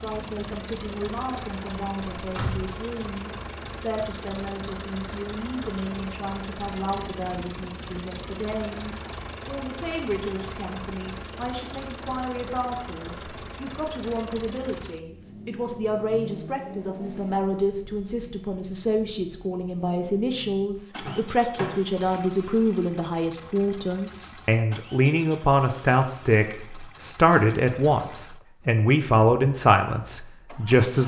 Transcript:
start like completing a lot of things around us, like the dreams that to spend nights listening to your music and trying to talk loud about it listening to yesterday. Well, the same British company, I should make inquiry about her. You've got to warn possibilities. It was the outrageous practice of Mr. Meredith to insist upon his associates calling him by his initials, a practice which had earned disapproval in the highest quarters. And leaning upon a stout stick, started at once, and we followed in silence, just as